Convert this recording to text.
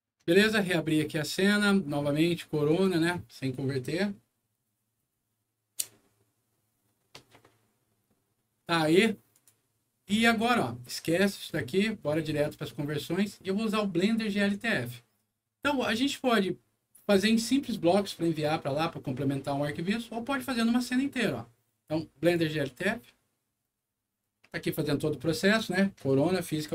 Beleza, reabri aqui a cena, novamente, Corona, né? Sem converter. Tá aí. E agora, ó, esquece isso daqui, bora direto para as conversões. E eu vou usar o Blender GLTF. Então, a gente pode fazer em simples blocos para enviar para lá, para complementar um arquivo, ou pode fazer numa cena inteira, ó. Então, Blender GLTF. Tá aqui fazendo todo o processo, né? Corona, física.